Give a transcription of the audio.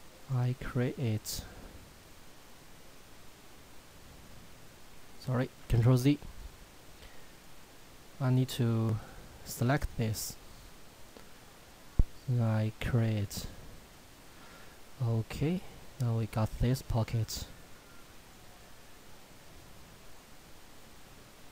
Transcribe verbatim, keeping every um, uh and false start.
I create, sorry, Control Z. I need to select this. I create. Okay, now we got this pocket.